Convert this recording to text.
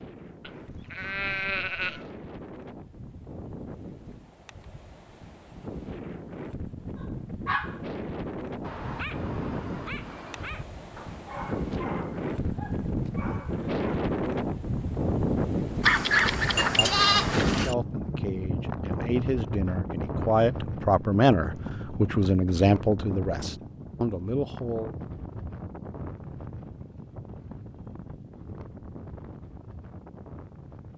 Patrick emptied himself in the cage and ate his dinner in a quiet, proper manner, which was an example to the rest. Found a little hole.